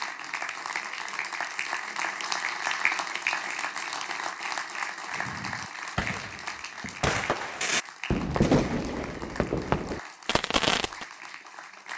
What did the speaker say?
(no speech)